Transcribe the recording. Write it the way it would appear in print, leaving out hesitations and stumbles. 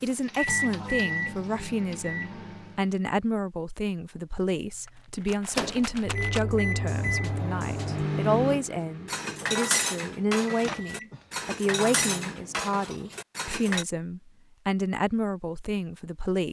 It is an excellent thing for ruffianism and an admirable thing for the police to be on such intimate juggling terms with the night. It always ends, it is true, in an awakening, but the awakening is tardy. Ruffianism and an admirable thing for the police